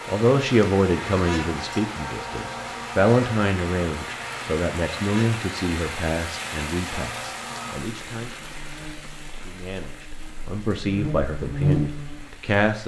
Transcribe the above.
Although she avoided coming within speaking distance, Valentine arranged so that Maximilian could see her pass and repass, and each time she managed, unperceived by her companion, to cast